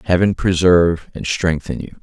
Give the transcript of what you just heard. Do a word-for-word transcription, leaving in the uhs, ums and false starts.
Heaven preserve and strengthen you.